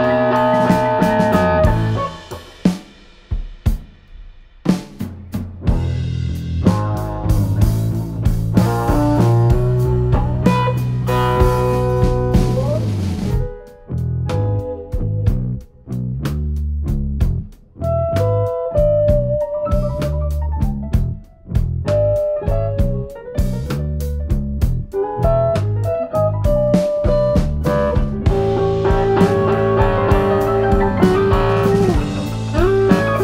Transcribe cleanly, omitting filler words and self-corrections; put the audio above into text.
(no speech)